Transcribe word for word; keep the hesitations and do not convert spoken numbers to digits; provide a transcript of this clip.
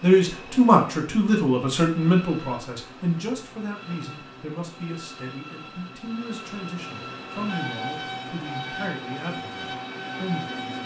There is too much or too little of a certain mental process, and just for that reason, there must be a steady and continuous transition from the normal to the entirely abnormal.